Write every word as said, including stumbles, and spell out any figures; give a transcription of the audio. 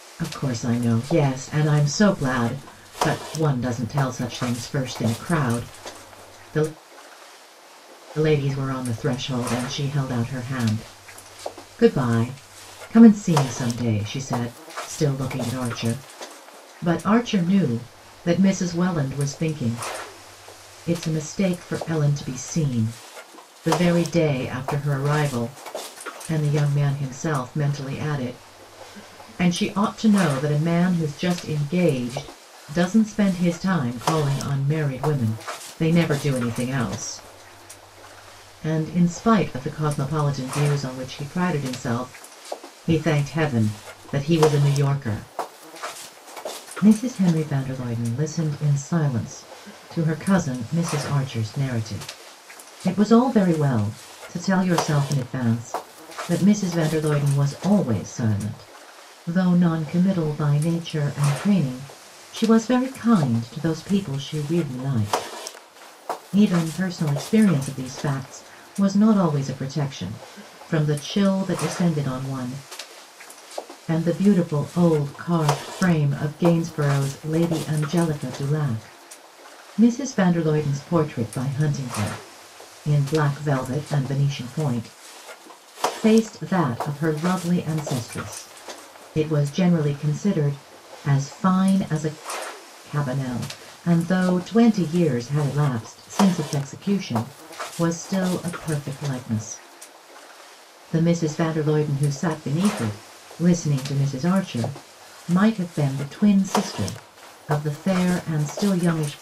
Of course I know. Yes, and I'm so glad. But one doesn't tell such things first in a crowd. The, the ladies were on the threshold, and she held out her hand. Goodbye. Come and see me someday, she said, still looking at Archer. But Archer knew that Missus Welland was thinking. It's a mistake for Ellen to be seen, the very day after her arrival, and the young man himself mentally added. And she ought to know that a man who's just engaged doesn't spend his time calling on married women. They never do anything else. And in spite of the cosmopolitan views on which he prided himself, he thanked heaven that he was a New Yorker. Missus Henry van der Luyden listened in silence to her cousin Missus Archer's narrative. It was all very well to tell yourself in advance that Missus van der Luyden was always silent. Though non-committal by nature and training, she was very kind to those people she really liked. Even personal experience of these facts was not always a protection from the chill that descended on one, and the beautiful old carved frame of Gainsborough's Lady Angelica du Lac. Missus van der Luyden's portrait by Huntington, in black velvet and Venetian point, faced that of her lovely ancestress. It was generally considered as fine as a cabanel, and though twenty years had elapsed since its execution, was still a perfect likeness. The Missus van der Luyden who sat beneath it, listening to Missus Archer, might have been the twin sister of the fair and still youngish